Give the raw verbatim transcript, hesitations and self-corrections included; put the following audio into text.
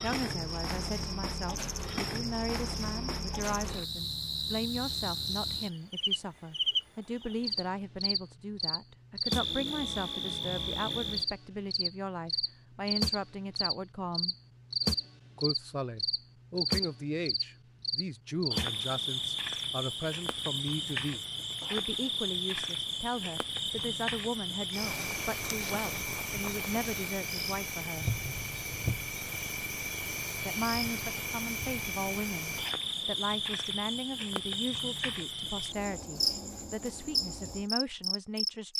Young as I was, I said to myself, if you marry this man with your eyes open, blame yourself, not him, if you suffer. I do believe that I have been able to do that. I could not bring myself to disturb the outward respectability of your life by interrupting its outward calm. Quoth Saleh, O King of the Age, these jewels and jacinths are a present from me to thee. It would be equally useless to tell her that this other woman had known, but too well, that he would never desert his wife for her. That mine was but the common fate of all women, that life was demanding of me the usual tribute to posterity, that the sweetness of the emotion was nature's